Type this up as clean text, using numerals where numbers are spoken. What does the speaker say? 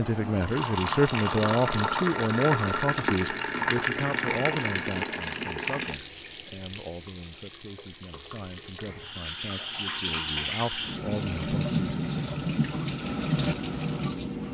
scientific matters, it is certainly to lie off from 2 or more hypotheses which account for all the known facts on some subject. And although in such cases men of science endeavor to find facts which will rule out all the hypotheses,